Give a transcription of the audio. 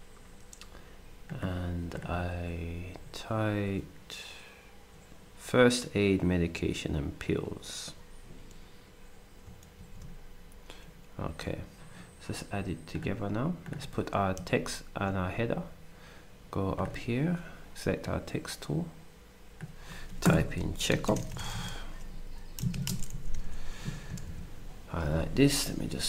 and I typed first aid medication and pills. Okay, so let's add it together now. Let's put our text and our header. Go up here, select our text tool, type in checkup. Like this. Let me just